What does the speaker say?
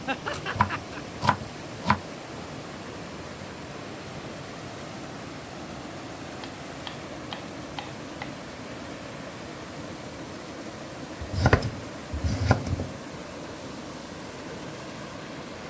(no speech)